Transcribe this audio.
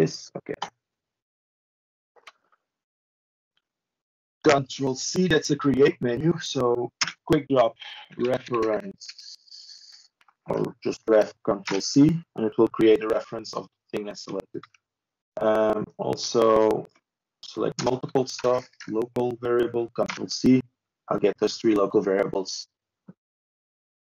this. Okay. Control C, that's the create menu. So quick drop reference, or just left Control C, and it will create a reference of the thing I selected. Also select multiple stuff, local variable, Control C. I'll get those 3 local variables.